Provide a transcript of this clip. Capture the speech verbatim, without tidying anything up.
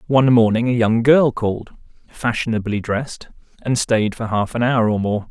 One morning a young girl called, fashionably dressed, and stayed for half an hour or more.